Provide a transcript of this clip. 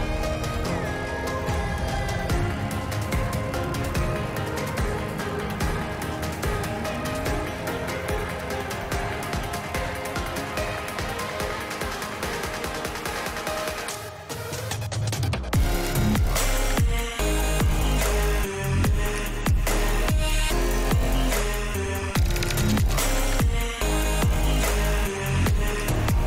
(no speech)